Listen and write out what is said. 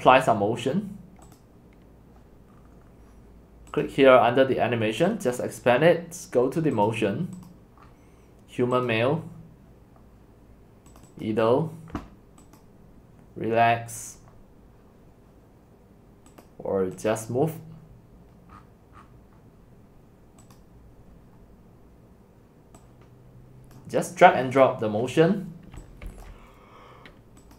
apply some motion. Click here under the animation, just expand it, go to the motion, human male, idle, relax, or just move. Just drag and drop the motion.